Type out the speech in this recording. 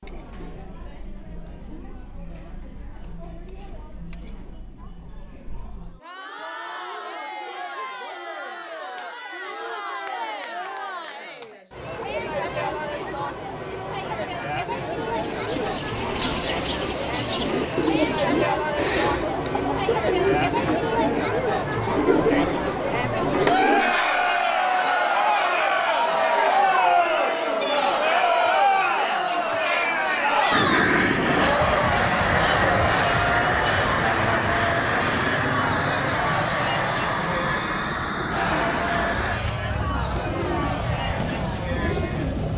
(no speech)